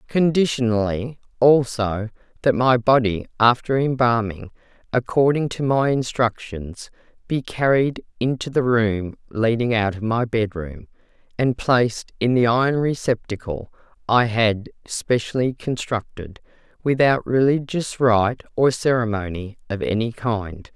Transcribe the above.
Conditionally, also, that my body, after embalming, according to my instructions, be carried into the room leading out of my bedroom, and placed in the iron receptacle I had specially constructed, without religious rite or ceremony of any kind.